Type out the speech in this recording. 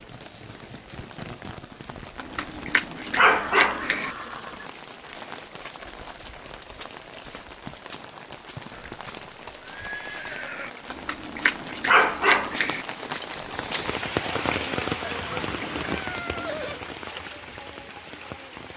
(no speech)